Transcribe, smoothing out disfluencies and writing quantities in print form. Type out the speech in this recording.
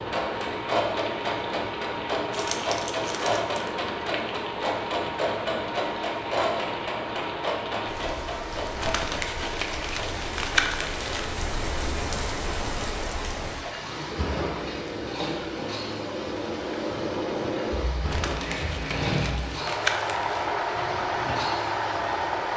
(no speech)